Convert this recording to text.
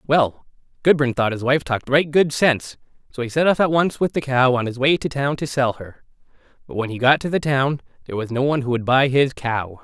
Well, Gudbrand thought his wife talked right good sense, so he set off at once with the cow on his way to town to sell her. But when he got to the town, there was no one who would buy his cow.